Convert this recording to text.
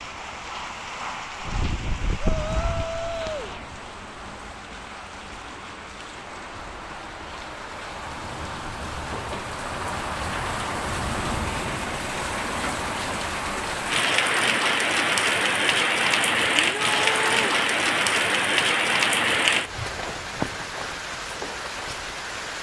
(no speech)